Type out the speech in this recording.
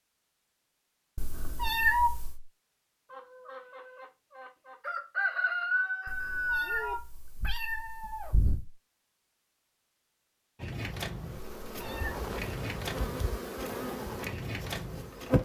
(no speech)